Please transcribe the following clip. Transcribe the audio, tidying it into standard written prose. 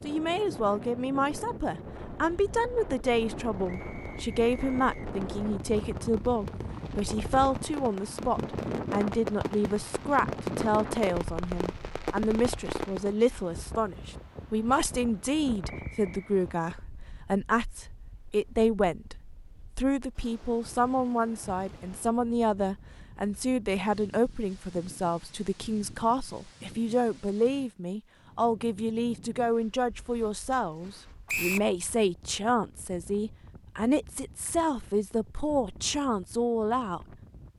So you may as well give me my supper, and be done with the day's trouble." She gave him that, thinking he'd take it to the bog, but he fell to on the spot, and did not leave a scrap to tell tales on him, and the mistress was a little astonished. "We must indeed," said the Gruagach, and at it they went, through the people, some on one side and some on the other, and soon they had an opening for themselves to the king's castle. "If you don't believe me, I'll give you leave to go and judge for yourselves." "You may say chance," says he, "and it itself is the poor chance all out.